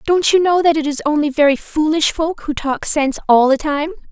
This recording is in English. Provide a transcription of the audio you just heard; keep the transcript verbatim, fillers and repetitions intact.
Don't you know that it is only very foolish folk who talk sense all the time?